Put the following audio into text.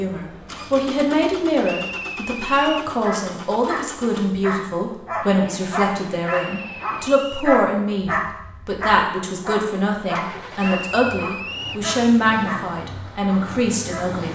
For he had made a mirror with the power of causing all that was good and beautiful, when it was reflected therein, to look poor and mean, but that which was good for nothing and looked ugly was shown magnified and increased in ugliness.